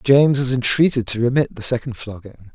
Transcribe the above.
James was entreated to remit the second flogging,